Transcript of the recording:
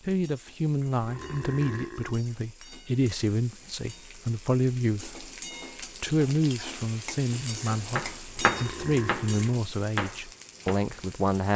Period of human life intermediate between the idiocy of infancy and the folly of youth. 2 removes from the sin of manhood, and 3 from remorse of age. Length with one hand.